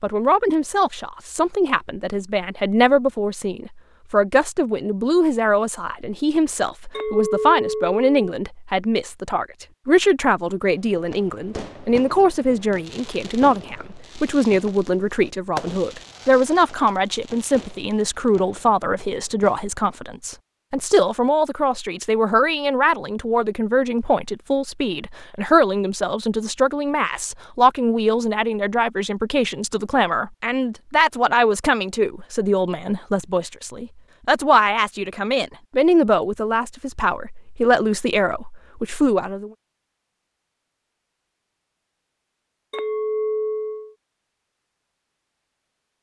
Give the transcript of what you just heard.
But when Robin himself shot, something happened that his band had never before seen. For a gust of wind blew his arrow aside, and he himself, who was the finest bowman in England, had missed the target. Richard travelled a great deal in England, and in the course of his journeying came to Nottingham, which was near the woodland retreat of Robin Hood. There was enough comradeship and sympathy in this crude old father of his to draw his confidence. And still, from all the cross streets they were hurrying and rattling toward the converging point at full speed, and hurling themselves into the struggling mass, locking wheels and adding their drivers' imprecations to the clamor. "And that's what I was coming to," said the old man, less boisterously. "That's why I asked you to come in." Bending the bow with the last of his power, he let loose the arrow, which flew out of the wind.